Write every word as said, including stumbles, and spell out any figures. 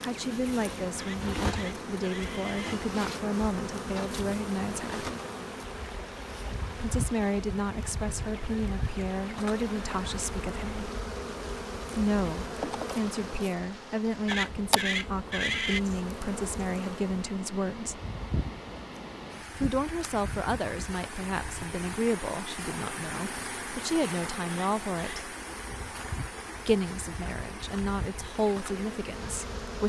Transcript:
Had she been like this when he entered the day before, he could not for a moment have failed to recognize her. Princess Mary did not express her opinion of Pierre, nor did Natasha speak of him. No, answered Pierre, evidently not considering awkward the meaning Princess Mary had given to his words. To adorn herself for others might perhaps have been agreeable, she did not know, but she had no time at all for it. Beginnings of marriage, and not its whole significance, which